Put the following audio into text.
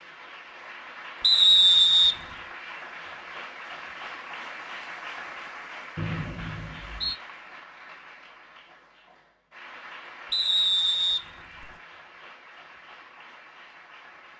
(no speech)